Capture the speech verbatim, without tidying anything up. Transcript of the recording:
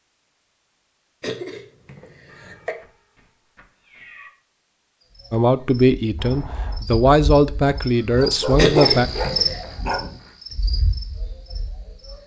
About to be eaten, the wise old pack leader swung the pack.